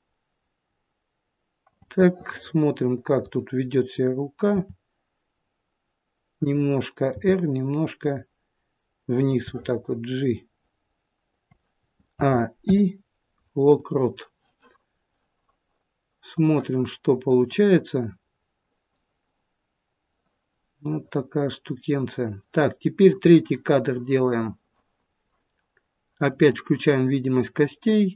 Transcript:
Так, смотрим, как тут ведет себя рука. Немножко R, немножко вниз, вот так вот G. И локрот. Смотрим, что получается. Вот такая штукенция. Так, теперь третий кадр делаем. Опять включаем видимость костей.